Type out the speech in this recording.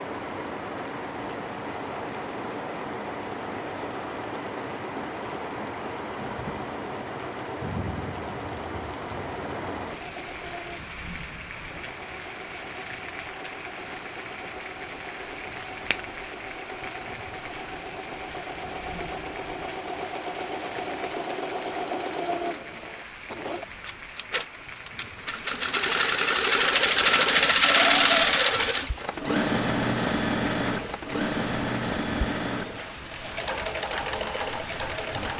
(no speech)